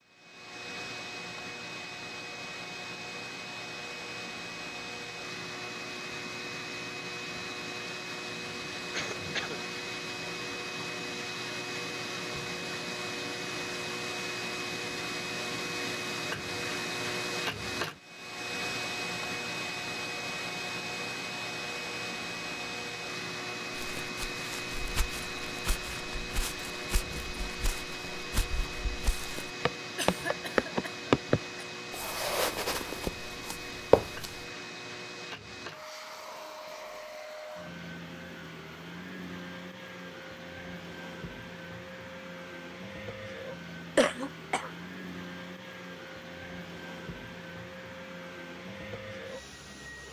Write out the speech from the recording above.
(no speech)